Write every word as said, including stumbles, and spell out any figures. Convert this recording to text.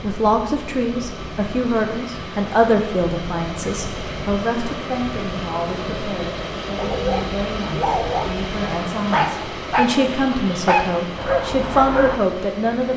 with logs of trees, a few hurdles, and other field appliances, a rustic banqueting hall was prepared that became very nice, even for an Elsa Hunts. When she had come to Mistletoe, she had fondly hoped that none of the